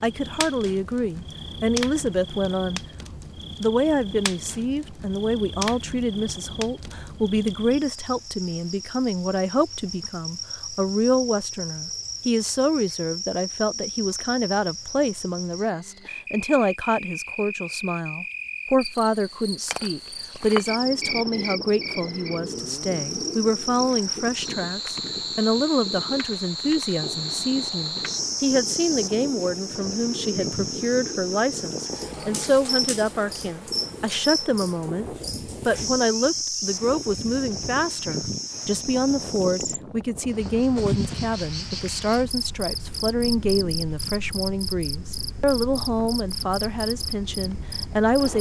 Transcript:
I could heartily agree. And Elizabeth went on, "The way I've been received and the way we all treated Mrs. Holt will be the greatest help to me in becoming what I hope to become, a real Westerner. He is so reserved that I felt that he was kind of out of place among the rest until I caught his cordial smile. Poor father couldn't speak, but his eyes told me how grateful he was to stay. We were following fresh tracks, and a little of the hunter's enthusiasm seized me. He had seen the game warden from whom she had procured her license, and so hunted up our camp. I shut them a moment, but when I looked, the grove was moving faster. Just beyond the ford, we could see the game warden's cabin, with the stars and stripes fluttering gaily in the fresh morning breeze. Our little home, and father had his pension, and I was